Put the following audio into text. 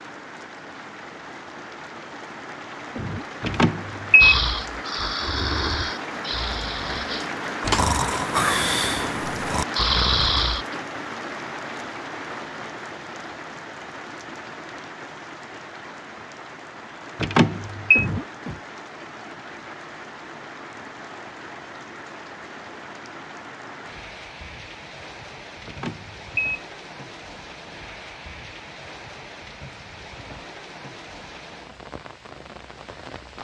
(no speech)